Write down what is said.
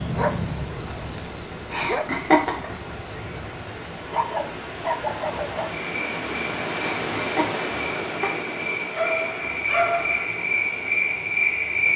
(no speech)